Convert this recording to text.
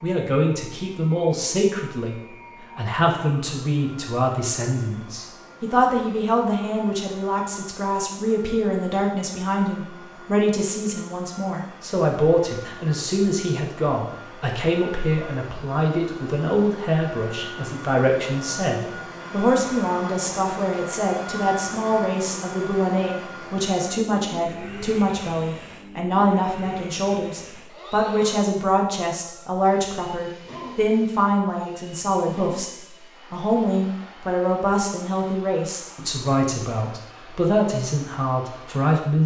We are going to keep them all sacredly and have them to read to our descendants. He thought that he beheld the hand which had relaxed its grasp reappear in the darkness behind him, ready to seize him once more. So I bought it, and as soon as he had gone, I came up here and applied it with an old hairbrush as the directions said. The horse belonged, as Scaufflaire had said, to that small race of the Boulonnais, which has too much head, too much belly, and not enough neck and shoulders, but which has a broad chest, a large crupper, thin, fine legs, and solid hoofs. A homely, but a robust and healthy race. To write about, but that isn't hard, for I've